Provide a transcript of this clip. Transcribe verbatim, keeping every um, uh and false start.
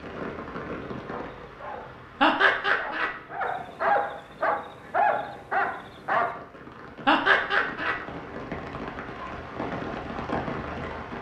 (no speech)